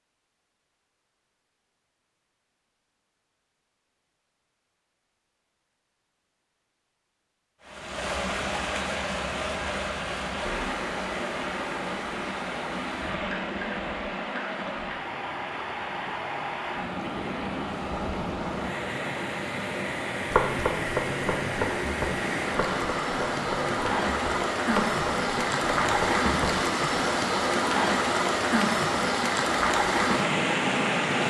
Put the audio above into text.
(no speech)